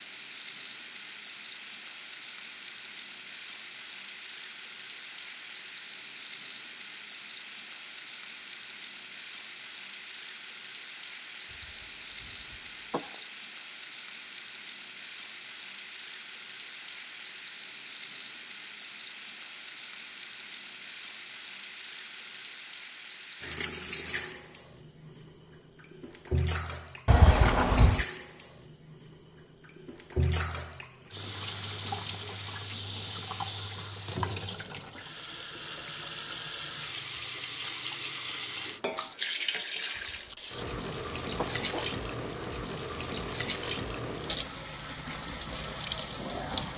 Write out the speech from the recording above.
(no speech)